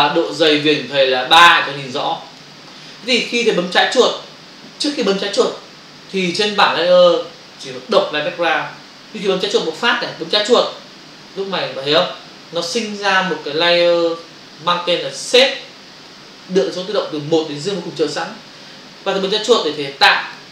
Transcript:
Độ dày viền của thầy là 3 cho nhìn rõ. Thì khi thầy bấm trái chuột, trước khi bấm trái chuột thì trên bảng layer chỉ độc lại background. Khi bấm trái chuột một phát này, bấm trái chuột, lúc này bạn thấy không? Nó sinh ra một cái layer mang tên là set, được số tự động từ 1 đến dương cùng chờ sẵn. Và thầy bấm trái chuột để thể tạo